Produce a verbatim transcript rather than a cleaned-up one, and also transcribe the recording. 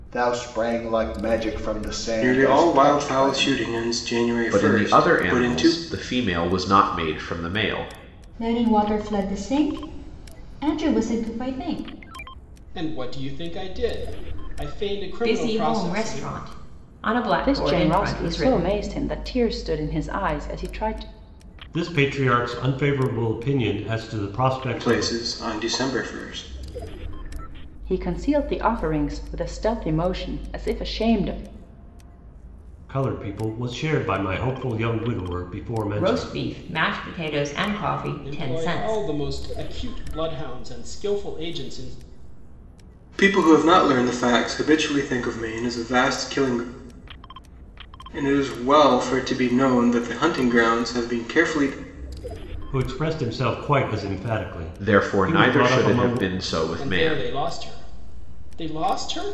Thou sprang like magic from the sand. Nearly all wildfowl shooting ends January first. But in the other animals, the female was not made from the male. Letting water flood the sink? Andrew was a goop, I think. And what do you think I did? I feigned a criminal Busy process. Home restaurant. On a blackboard. This generosity so amazed him that tears stood in his eyes as he tried to... This patriarch's unfavorable opinion as to the prospect places on December first. He concealed the offerings with a stealthy motion, as if ashamed of it. Colored people was shared by my hopeful young widower before mentioned. Roast beef, mashed potatoes, and coffee, ten cents. All the most acute bloodhounds and skillful agents in... People who have not learned the facts habitually think of Maine as a vast killing... And it is well for it to be known that the hunting grounds have been carefully... Who expressed himself quite as emphatically. Therefore, neither should it have been so with man. They lost her. They lost her?